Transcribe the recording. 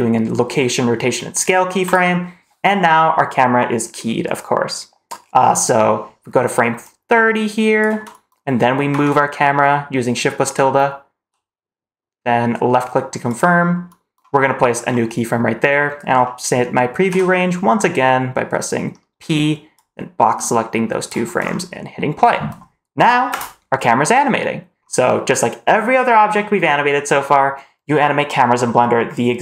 doing a location, rotation, and scale keyframe. And now our camera is keyed, of course. So we go to frame 30 here, and then we move our camera using Shift plus tilde. Then left click to confirm. We're going to place a new keyframe right there, and I'll set my preview range once again by pressing P and box selecting those 2 frames and hitting play. Now our camera's animating. So just like every other object we've animated so far, you animate cameras in Blender the